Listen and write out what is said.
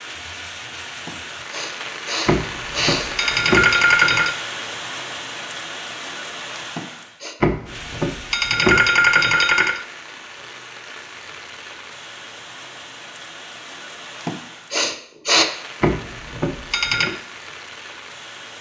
(no speech)